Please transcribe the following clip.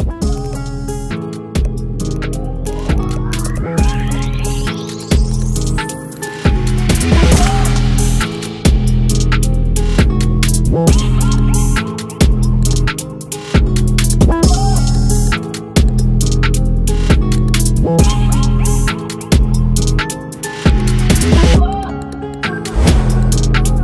(no speech)